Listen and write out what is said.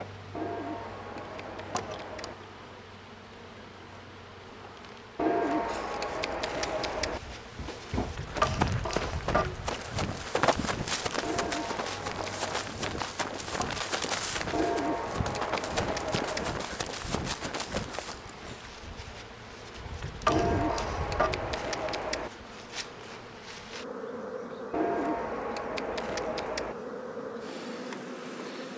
(no speech)